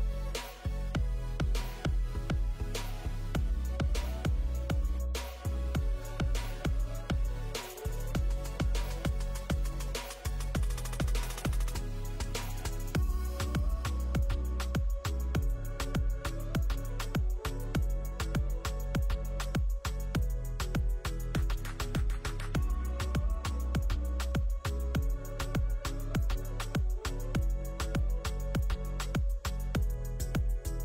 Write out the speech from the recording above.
(no speech)